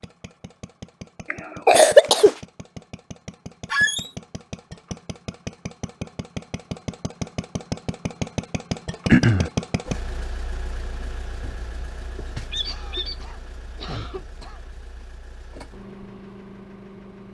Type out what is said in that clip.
(no speech)